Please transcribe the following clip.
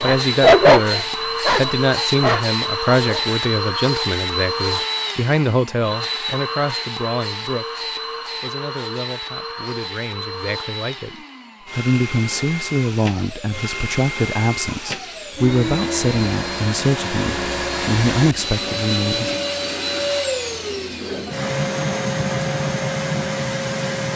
But as he got cooler, that did not seem to him a project worthy of a gentleman exactly. Behind the hotel, and across the brawling brook, was another level-topped wooded range exactly like it. Having become seriously alarmed at his protracted absence, we were about setting out in search of him, when he unexpectedly made his